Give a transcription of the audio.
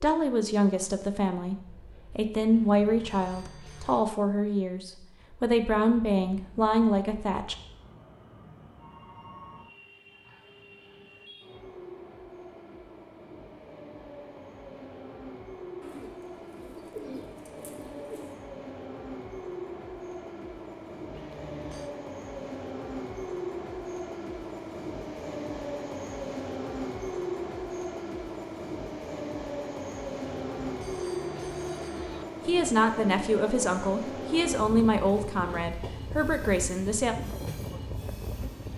Dolly was youngest of the family, a thin, wiry child, tall for her years, with a brown bang lying like a thatch. He is not the nephew of his uncle. He is only my old comrade, Herbert Grayson, the sailor.